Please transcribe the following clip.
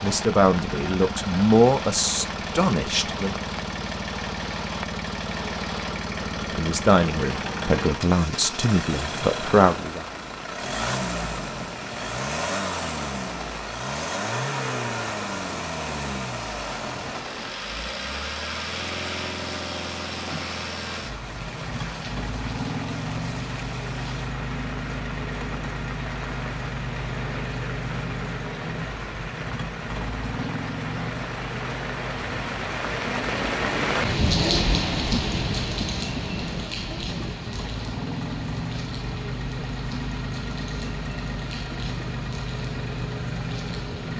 Mr. Bounderby looked more astonished than... In his dining room, Pedro glanced timidly but proudly.